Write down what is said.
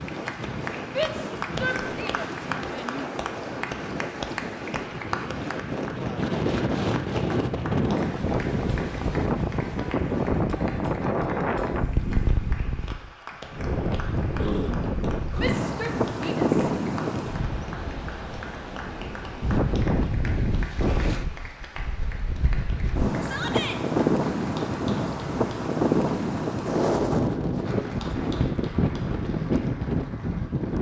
(no speech)